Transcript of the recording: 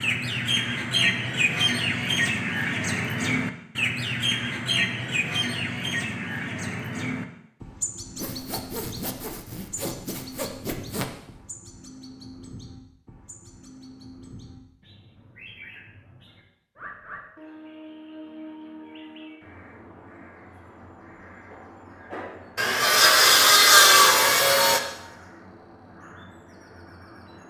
(no speech)